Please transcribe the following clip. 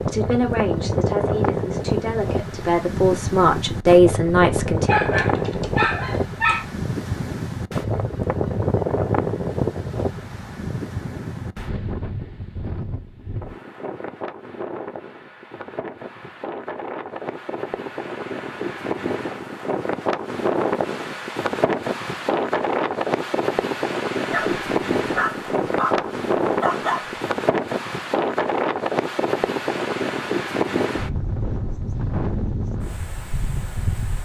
It had been arranged that as Edith was too delicate to bear the false march of days and nights